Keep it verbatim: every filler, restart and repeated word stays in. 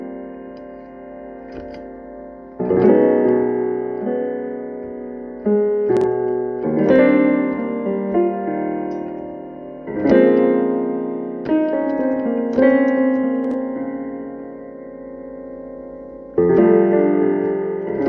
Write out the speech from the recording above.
(no speech)